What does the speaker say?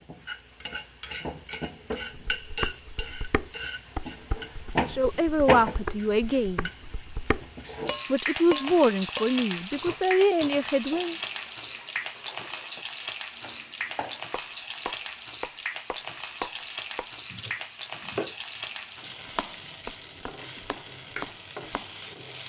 Shall ever laugh at you again. But it was boring for me, because I really had win.